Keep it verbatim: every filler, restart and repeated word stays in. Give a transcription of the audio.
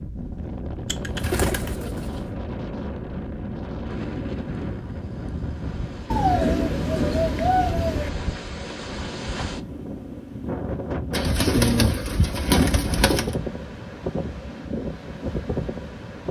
(no speech)